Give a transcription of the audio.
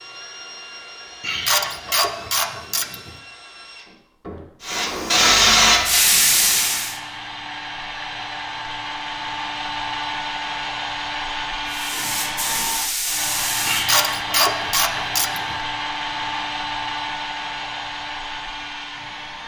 (no speech)